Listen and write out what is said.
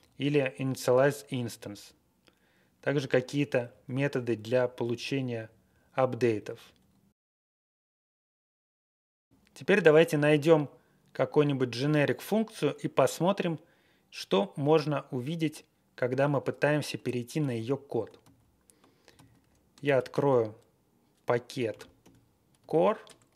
или initialize instance. Также какие-то методы для получения апдейтов. Теперь давайте найдем какую-нибудь generic функцию и посмотрим, что можно увидеть, когда мы пытаемся перейти на ее код. Я открою пакет core